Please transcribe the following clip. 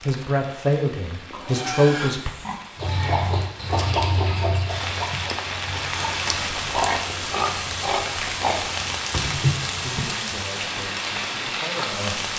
His breath failed him. His throat was... This is the hard part. It's hard enough.